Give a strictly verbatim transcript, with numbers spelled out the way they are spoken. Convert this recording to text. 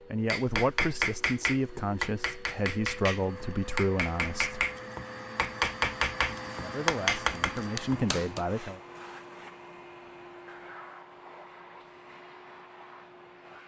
And yet with what persistency of conscience had he struggled to be true and honest. Nevertheless, the information conveyed by the telephone